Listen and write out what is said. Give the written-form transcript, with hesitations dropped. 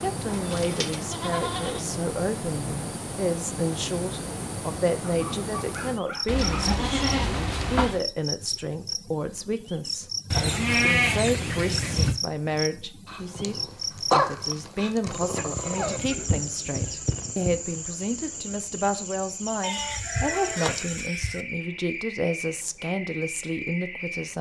Captain Waverley's character is so open, is, in short, of that nature that it cannot be mistrusted, either in its strength or its weakness. I have been so pressed since my marriage, he said, that it has been impossible for me to keep things straight. It had been presented to Mr. Butterwell's mind, and had not been instantly rejected as a scandalously iniquitous